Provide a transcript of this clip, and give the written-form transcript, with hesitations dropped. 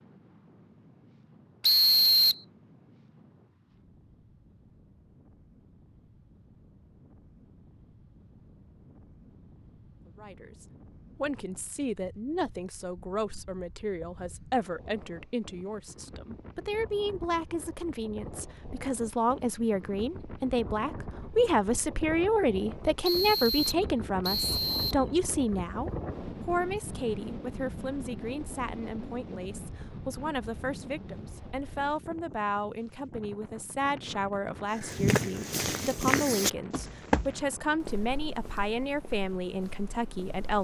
Writers. One can see that nothing so gross or material has ever entered into your system. But their being black is a convenience, because as long as we are green, and they black, we have a superiority that can never be taken from us. Don't you see now? Poor Miss Katie, with her flimsy green satin and point lace, was one of the first victims, and fell from the bough in company with a sad shower of last year's leaves upon the Lincolns, which has come to many a pioneer family in Kentucky and elsewhere.